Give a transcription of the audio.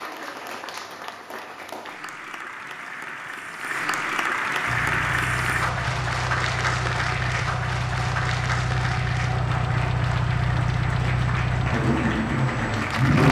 (no speech)